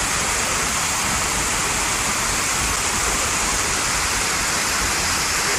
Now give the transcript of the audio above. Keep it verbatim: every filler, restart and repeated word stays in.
(no speech)